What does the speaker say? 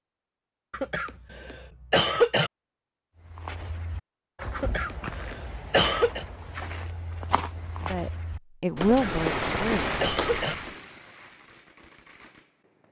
But it will break through.